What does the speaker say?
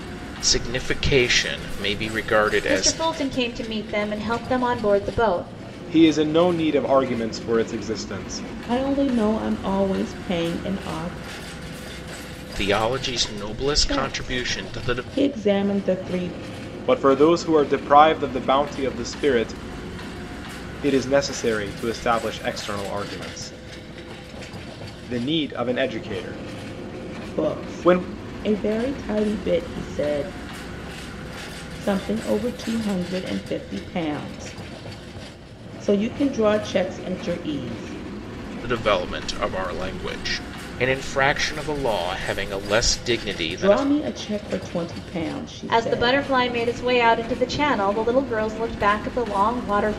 Signification may be regarded as... Mr. Fulton came to meet them and help them on board the boat. He is in no need of arguments for its existence. I only know I'm always paying an odd. Theology's noblest contribution to the... He examined the three. But for those who are deprived of the bounty of the Spirit, it is necessary to establish external arguments. The need of an educator. Books. A very tiny bit, he said. Something over 250 pounds. So you can draw checks at your ease. The development of our language. An infraction of a law having a less dignity than... Draw me a check for 20 pounds, she said. As the butterfly made its way out into the channel, the little girls looked back at the long water